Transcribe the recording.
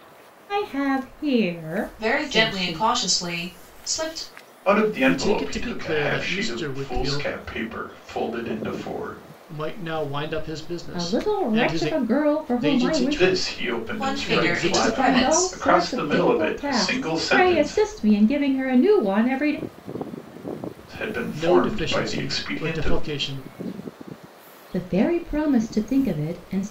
I have here... Very gently and cautiously, slipped... Out of the envelope, he took a half-sheet of foolscap paper, folded into 4. Might now wind up his business. A little wretch of a girl for whom I wish... This, he opened his right flap. Across the middle of it, a single sentence... Pray assist me in giving her a new one every day. ...had been formed by the expedient of... The fairy promised to think of it and